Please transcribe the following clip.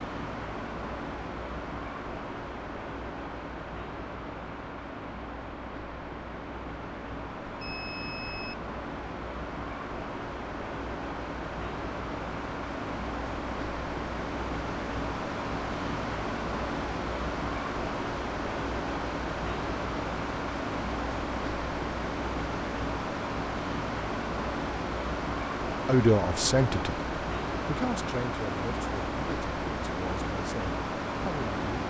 Odor of sanctity. The Count's claim to have lived for hundreds of years was by some thoroughly